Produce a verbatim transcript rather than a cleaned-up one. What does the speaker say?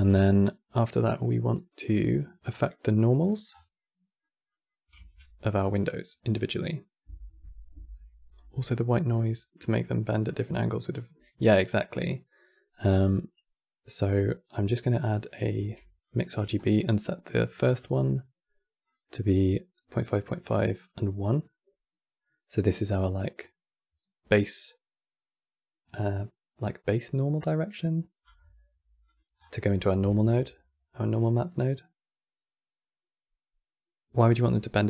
And then after that, we want to affect the normals of our windows individually. Also the white noise to make them bend at different angles with the, yeah, exactly. Um, so I'm just going to add a mix R G B and set the first one to be zero point five, zero point five and one. So this is our like base, uh, like base normal direction to go into our normal node, our normal map node. Why would you want them to bend